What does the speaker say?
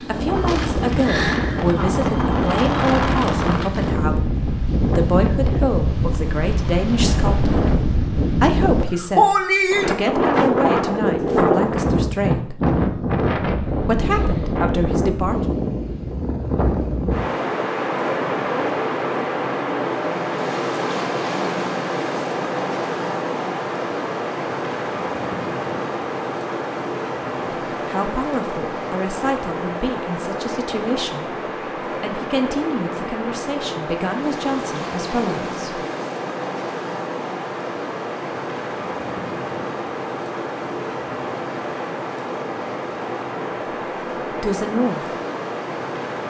A few months ago, we visited a plain old house in Copenhagen, the boyhood home of the great Danish sculptor. I hope, he said, to get me away tonight from Lancaster Strand. What happened after his departure? How powerful a recital would be in such a situation, and he continued the conversation begun with Johnson as follows. To the north.